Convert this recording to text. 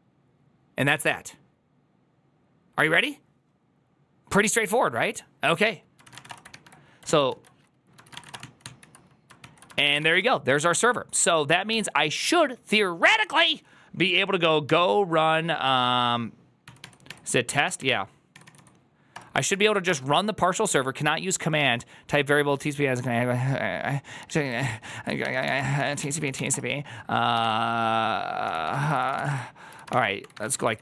And that's that. Are you ready? Pretty straightforward, right? Okay. So, and there you go. There's our server. So that means I should theoretically be able to go run, is it test? Yeah. I should be able to just run the partial server, cannot use command, type variable TCP as TCP. All right, let's go like